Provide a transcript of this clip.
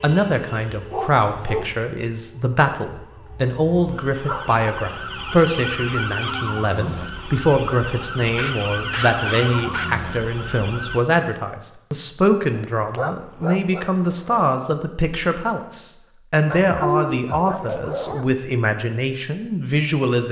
Another kind of crowd picture is The Battle, an old Griffith biograph, first issued in 1911, before Griffith's name or that of any actor in films was advertised. The spoken drama may become the stars of the picture palace, and there are the authors with imagination, visualization,